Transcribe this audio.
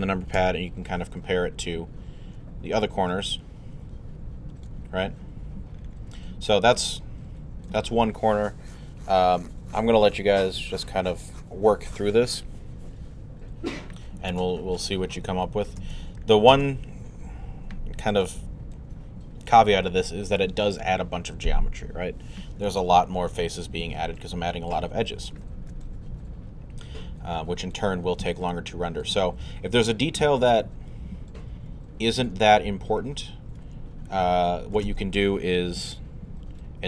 the number pad, and you can kind of compare it to the other corners, right? So that's one corner. I'm gonna let you guys just kind of work through this, and we'll see what you come up with. The one kind of caveat of this is that it does add a bunch of geometry, right? There's a lot more faces being added because I'm adding a lot of edges, which in turn will take longer to render. So if there's a detail that isn't that important, what you can do is